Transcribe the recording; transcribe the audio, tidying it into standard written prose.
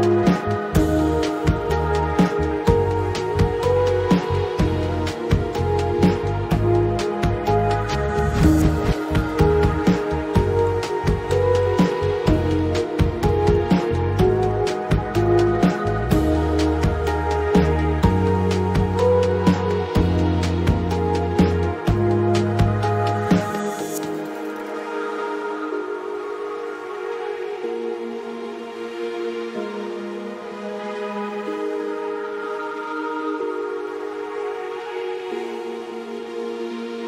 (no speech)